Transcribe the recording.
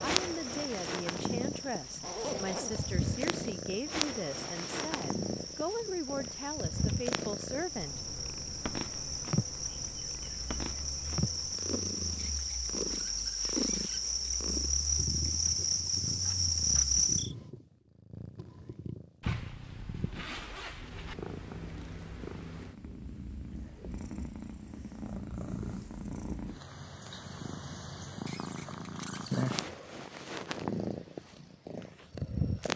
I am Medea the enchantress. My sister Circe gave me this, and said, 'Go and reward Talus the faithful servant.'"